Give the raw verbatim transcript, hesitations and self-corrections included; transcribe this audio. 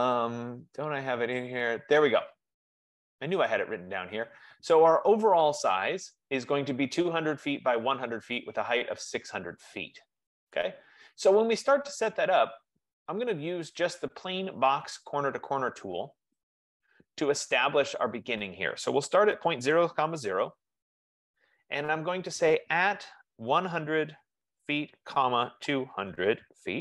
Um, don't I have it in here? There we go. I knew I had it written down here. So our overall size is going to be two hundred feet by one hundred feet with a height of six hundred feet. Okay. So when we start to set that up, I'm going to use just the plain box corner to corner tool to establish our beginning here. So we'll start at zero point zero comma zero. And I'm going to say at one hundred feet, comma two hundred feet.